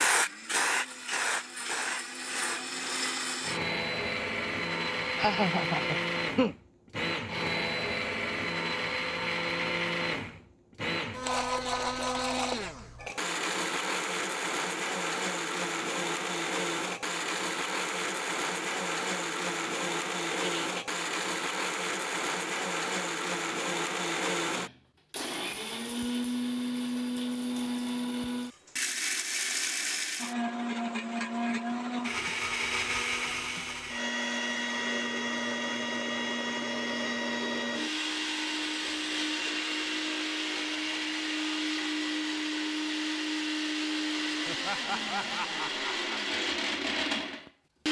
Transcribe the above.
(no speech)